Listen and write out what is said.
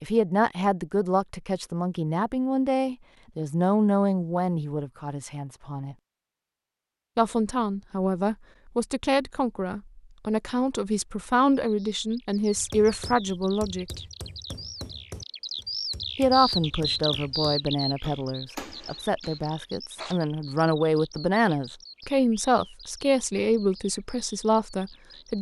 If he had not had the good luck to catch the monkey napping one day, there's no knowing when he would have caught his hands upon it. La Fontaine, however, was declared conqueror on account of his profound erudition and his irrefragable logic. He had often pushed over boy banana peddlers, upset their baskets, and then had run away with the bananas. Kay himself, scarcely able to suppress his laughter, had